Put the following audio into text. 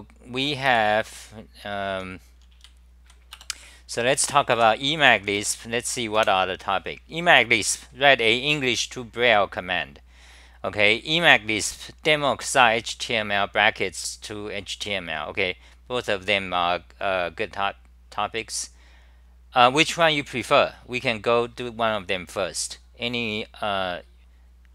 we have so let's talk about EMAG-Lisp. Let's see what are the topic. EMAG-Lisp, write a English to Braille command. Okay, EMAG-Lisp demo HTML brackets to HTML. Okay, both of them are good topics. Which one you prefer? We can go do one of them first. Any